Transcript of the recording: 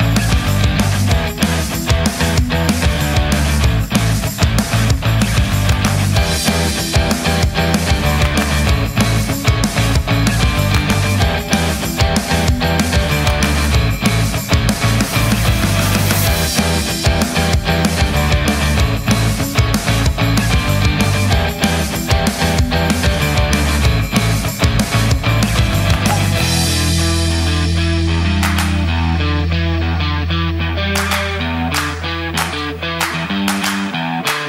(no speech)